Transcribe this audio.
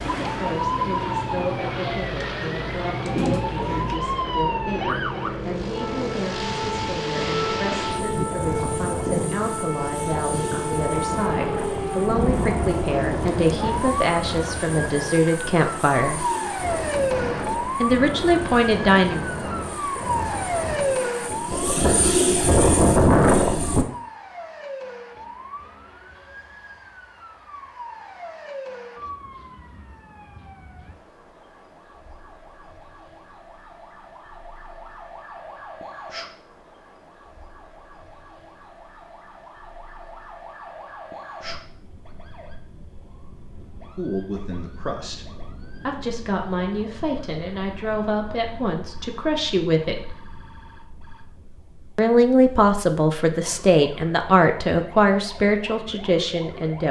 A lonely prickly pear, and a heap of ashes from a deserted campfire. In the richly appointed dining room, cool within the crust. I've just got my new phaeton and I drove up at once to crush you with it. Thrillingly possible for the state and the art to acquire spiritual tradition and